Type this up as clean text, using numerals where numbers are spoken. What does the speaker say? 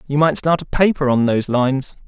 You might start a paper on those lines.